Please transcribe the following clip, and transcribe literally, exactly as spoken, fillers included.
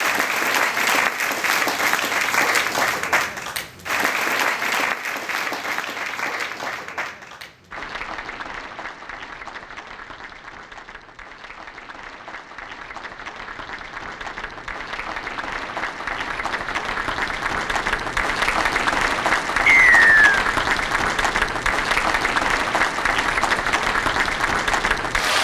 (no speech)